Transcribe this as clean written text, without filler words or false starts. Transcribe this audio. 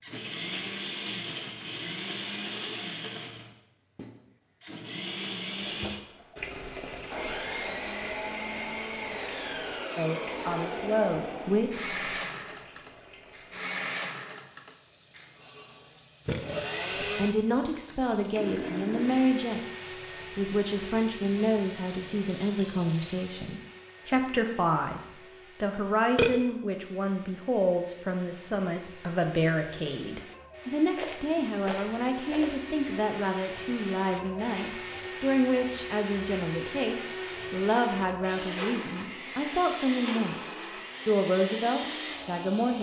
Whoa, wait. And did not expel the gaiety and the merry jests with which a Frenchman knows how to season every conversation. Chapter 5. The horizon which one beholds from the summit of a barricade. The next day, however, when I came to think of that rather too lively night, during which, as is generally the case, love had routed reason, I felt something worse. Your Roosevelt, Sagamore